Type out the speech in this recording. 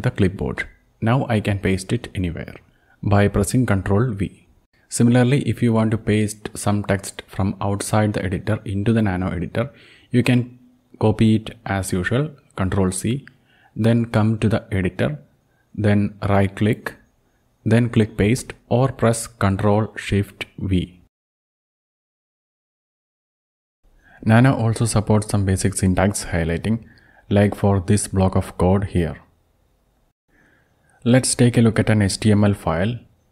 the clipboard. Now I can paste it anywhere by pressing Ctrl V. Similarly, if you want to paste some text from outside the editor into the Nano editor, you can copy it as usual, Ctrl C, then come to the editor, then right click, then click paste or press Ctrl Shift V. Nano also supports some basic syntax highlighting, like for this block of code here. Let's take a look at an HTML file.